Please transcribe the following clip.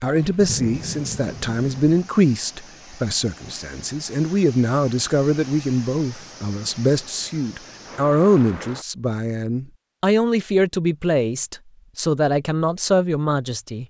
Our intimacy since that time has been increased by circumstances, and we have now discovered that we can both of us best suit our own interests by an... I only fear to be placed, so that I cannot serve your majesty.